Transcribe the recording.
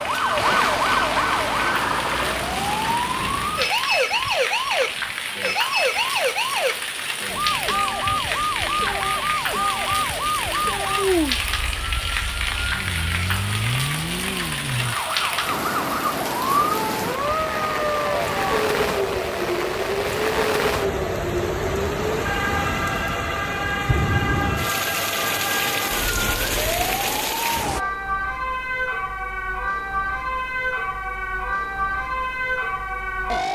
(no speech)